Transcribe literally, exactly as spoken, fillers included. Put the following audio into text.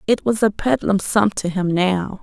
It was a bedlam sum to him now.